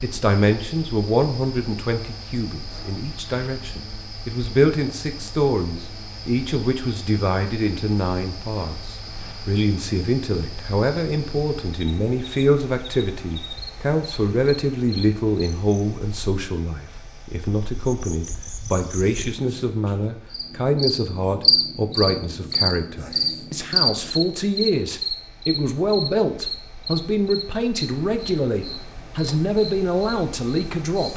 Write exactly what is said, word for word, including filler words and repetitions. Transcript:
Its dimensions were one hundred twenty cubits in each direction. It was built in six stories, each of which was divided into nine parts. Brilliancy of intellect, however important in many fields of activity, counts for relatively little in home and social life, if not accompanied by graciousness of manner, kindness of heart, or brightness of character. This house, forty years. It was well built, has been repainted regularly, has never been allowed to leak a drop.